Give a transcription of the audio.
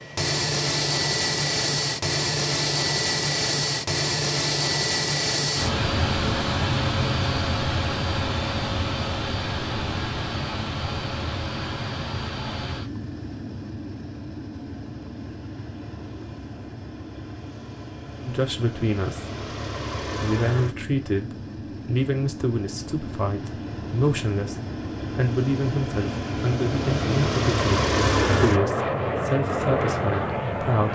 Just between us, we then retreated, leaving Mr. Willis stupefied, motionless, and believing himself under the infinite attitude, curious, self-satisfied, proud,